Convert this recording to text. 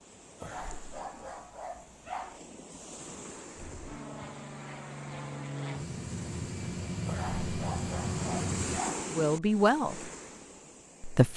Will be well. The